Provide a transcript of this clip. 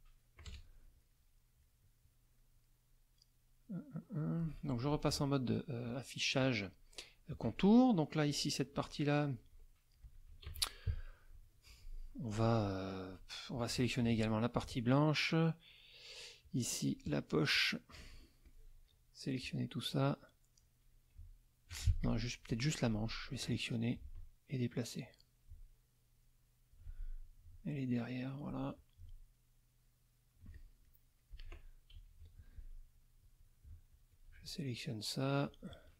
Donc je repasse en mode affichage contour. Donc là ici cette partie là, on va sélectionner également la partie blanche. Ici la poche, sélectionner tout ça. Non, peut-être juste la manche, je vais sélectionner et déplacer. Elle est derrière, voilà. Je sélectionne ça,